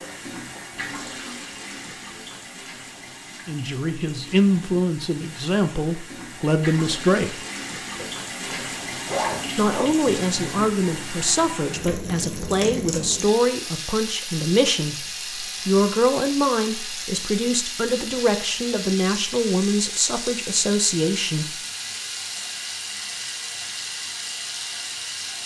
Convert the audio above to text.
And Eureka's influence and example led them astray. Not only as an argument for suffrage, but as a play with a story, a punch, and a mission, Your Girl and Mine is produced under the direction of the National Women's Suffrage Association.